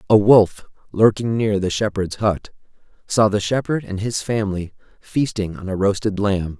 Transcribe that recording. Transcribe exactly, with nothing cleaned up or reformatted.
A wolf, lurking near the shepherd's hut, saw the shepherd and his family feasting on a roasted lamb.